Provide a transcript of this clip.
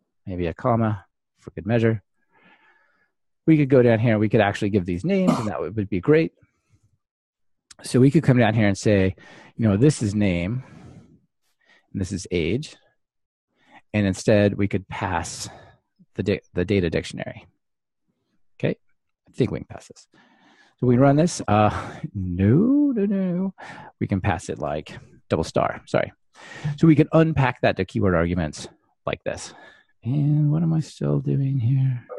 maybe a comma for good measure. We could go down here and we could actually give these names, and that would be great. So we could come down here and say, you know, this is name, and this is age. And instead, we could pass the data dictionary. Okay, I think we can pass this. So we can run this. No. We can pass it like double star, sorry. So we can unpack that to keyword arguments like this. And what am I still doing here?